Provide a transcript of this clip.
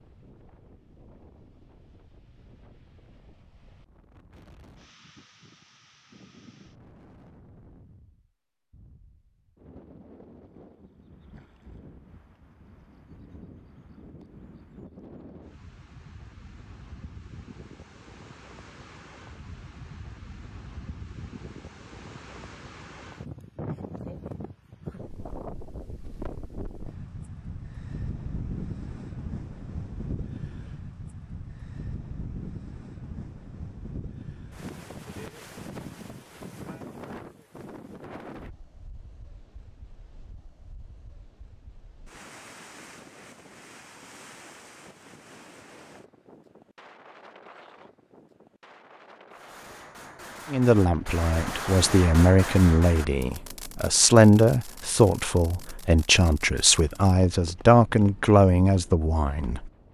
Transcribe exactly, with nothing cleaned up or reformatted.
In the lamplight was the American lady, a slender, thoughtful enchantress with eyes as dark and glowing as the wine.